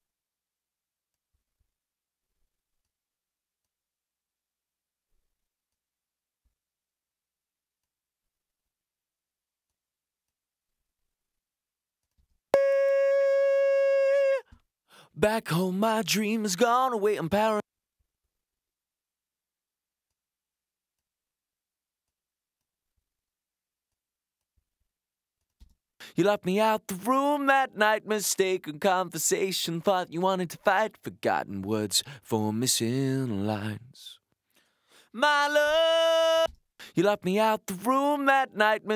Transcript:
Back home, my dream is gone away. I'm paranoid. You locked me out the room that night, mistaken conversation. Thought you wanted to fight, forgotten words for missing lines. My love, you locked me out the room that night.